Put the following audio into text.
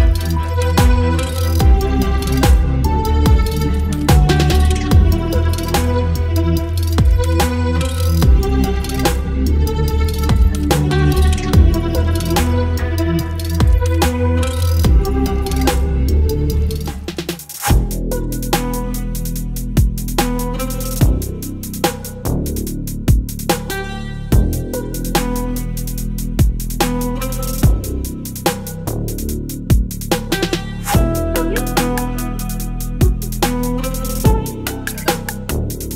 (no speech)